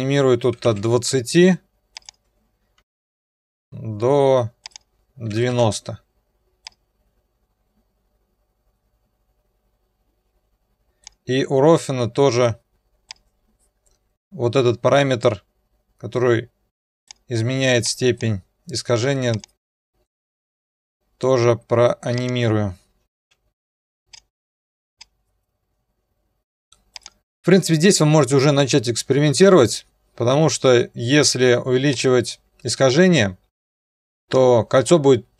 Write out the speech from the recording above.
Анимирую тут от 20 до 90. И у Рофина тоже вот этот параметр, который изменяет степень искажения, тоже проанимирую. В принципе, здесь вы можете уже начать экспериментировать, потому что если увеличивать искажение, то кольцо будет